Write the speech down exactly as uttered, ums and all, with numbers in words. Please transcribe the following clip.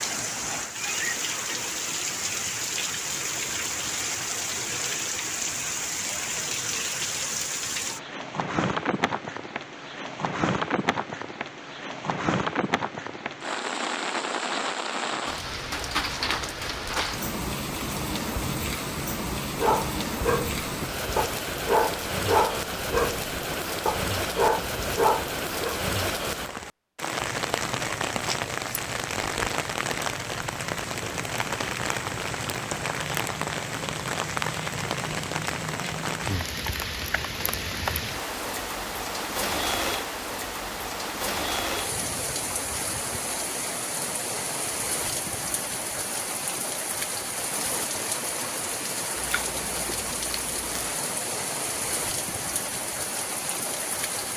(no speech)